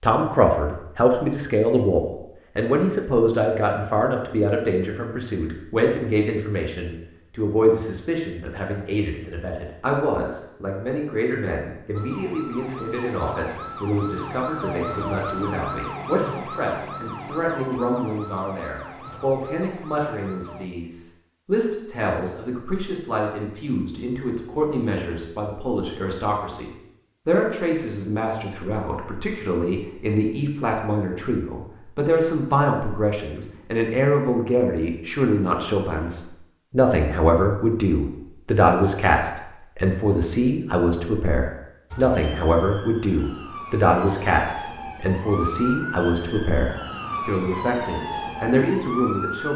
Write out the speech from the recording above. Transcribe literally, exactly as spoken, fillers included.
Tom Crawford helped me to scale the wall, and when he supposed I had gotten far enough to be out of danger from pursuit, went and gave information to avoid the suspicion of having aided and abetted. I was, like many greater men, immediately reinstated in office when it was discovered that they could not do without me. What suppressed and threatening rumblings are there? Volcanic mutterings these. Liszt tells of the capricious life infused into its courtly measures by the Polish aristocracy. There are traces of the master throughout, particularly in the E-flat minor trio, but there are some vile progressions and an air of vulgarity surely not Chopin's. Nothing, however, would do. The die was cast, and for the sea I was to prepare. Nothing, however, would do. The die was cast, and for the sea I was to prepare. Purely effective, and there is a rumor that Chopin